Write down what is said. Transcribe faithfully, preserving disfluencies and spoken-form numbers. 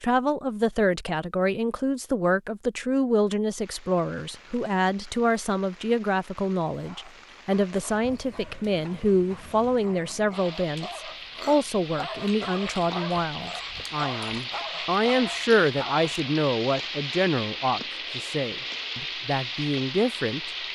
Travel of the third category includes the work of the true wilderness explorers who add to our sum of geographical knowledge, and of the scientific men who, following their several bents, also work in the untrodden wilds. Ion, I am sure that I should know what a general ought to say. That being different,